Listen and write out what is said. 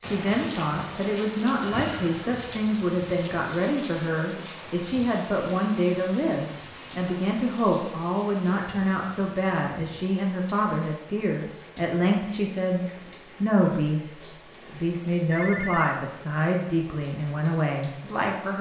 She then thought that it was not likely such things would have been got ready for her if she had but one day to live, and began to hope all would not turn out so bad as she and her father had feared. At length she said, "No, Beast." Beast made no reply, but sighed deeply and went away. "It's like for